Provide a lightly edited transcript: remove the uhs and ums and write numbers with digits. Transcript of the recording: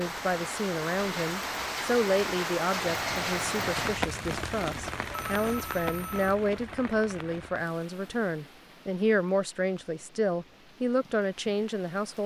by the scene around him, so lately the object of his superstitious distrust. Alan's friend now waited composedly for Alan's return, and here, more strangely still, he looked on a change in the household